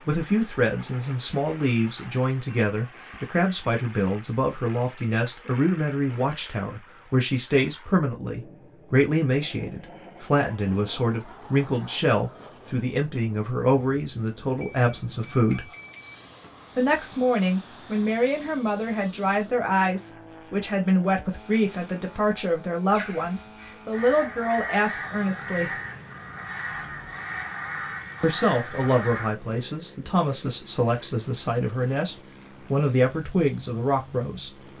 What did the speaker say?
With a few threads and some small leaves joined together, the crab spider builds above her lofty nest a rudimentary watchtower where she stays permanently, greatly emaciated, flattened into a sort of wrinkled shell through the emptying of her ovaries and the total absence of food. The next morning, when Mary and her mother had dried their eyes, which had been wet with grief at the departure of their loved ones, the little girl asked earnestly. Herself a lover of high places, the Thomisus selects as the site of her nest one of the upper twigs of the rock rose,